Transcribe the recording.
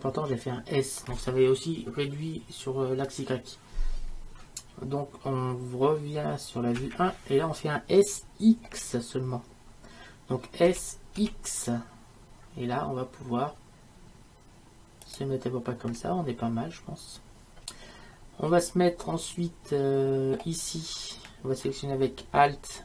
Pourtant j'ai fait un S, donc ça avait aussi réduit sur l'axe Y. Donc on revient sur la vue 1 et là on fait un SX seulement. Donc SX. Et là on va pouvoir se mettre à peu près comme ça, on est pas mal je pense. On va se mettre ensuite ici, on va sélectionner avec Alt